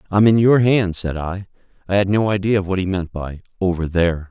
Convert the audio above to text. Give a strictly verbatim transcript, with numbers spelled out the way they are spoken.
"I'm in your hands," said I. I had no idea of what he meant by "over there."